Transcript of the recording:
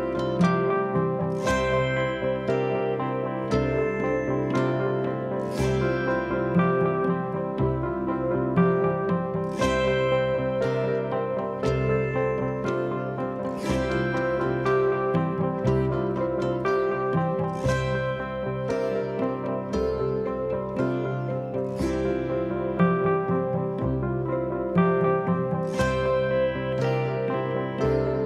(no speech)